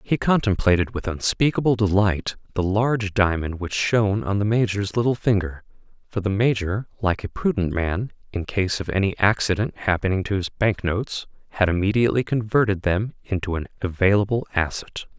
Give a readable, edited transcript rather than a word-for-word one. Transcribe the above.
He contemplated with unspeakable delight the large diamond which shone on the Major's little finger, for the Major, like a prudent man, in case of any accident happening to his banknotes, had immediately converted them into an available asset.